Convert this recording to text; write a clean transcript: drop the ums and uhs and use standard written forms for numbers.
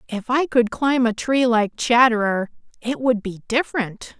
If I could climb a tree like Chatterer, it would be different.